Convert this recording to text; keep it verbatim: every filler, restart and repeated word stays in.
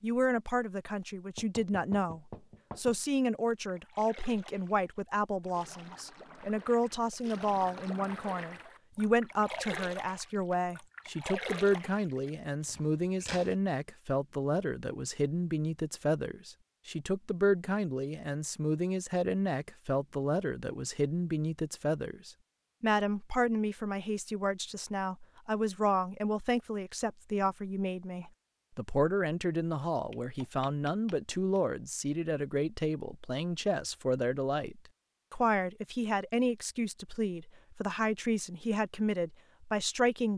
You were in a part of the country which you did not know. So seeing an orchard all pink and white with apple blossoms, and a girl tossing a ball in one corner, you went up to her to ask your way. She took the bird kindly, and smoothing his head and neck, felt the letter that was hidden beneath its feathers. She took the bird kindly, and smoothing his head and neck, felt the letter that was hidden beneath its feathers. Madam, pardon me for my hasty words just now. I was wrong, and will thankfully accept the offer you made me. The porter entered in the hall, where he found none but two lords seated at a great table, playing chess for their delight. Inquired if he had any excuse to plead for the high treason he had committed by striking